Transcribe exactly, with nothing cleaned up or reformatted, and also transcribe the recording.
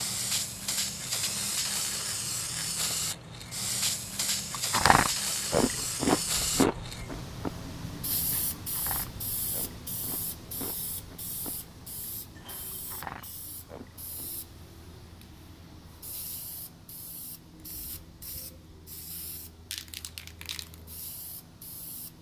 (no speech)